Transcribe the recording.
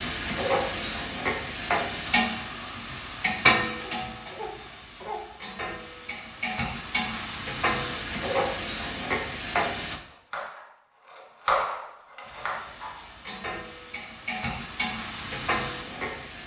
(no speech)